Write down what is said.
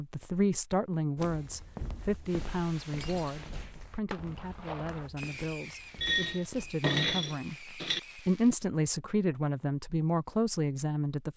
The 3 startling words, £50 reward, printed in capital letters on the bills, which he assisted in recovering, and instantly secreted one of them to be more closely examined at the